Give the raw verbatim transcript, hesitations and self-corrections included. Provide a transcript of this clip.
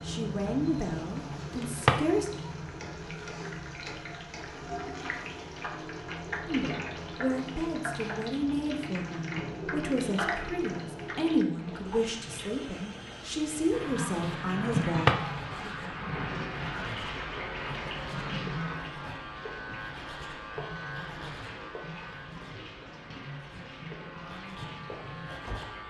She rang the bell and scarcely... where a bed stood ready made for her, which was as pretty as anyone could wish to sleep in. She seated herself on his bed.